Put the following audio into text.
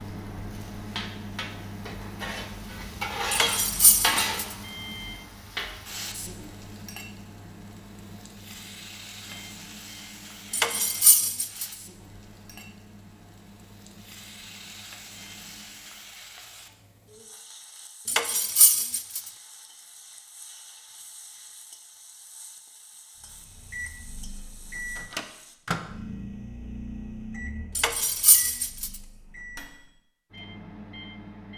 (no speech)